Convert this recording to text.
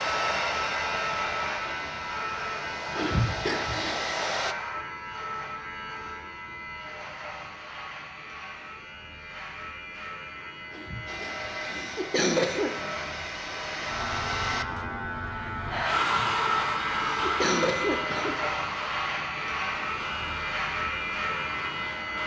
(no speech)